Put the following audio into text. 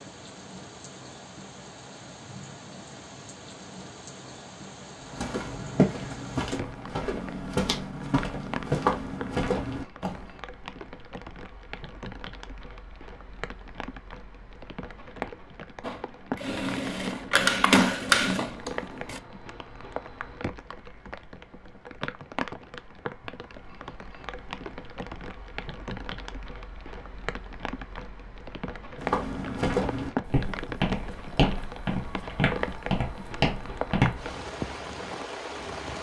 (no speech)